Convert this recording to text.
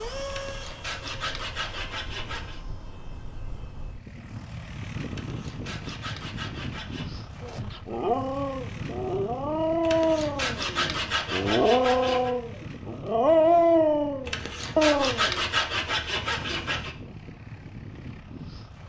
(no speech)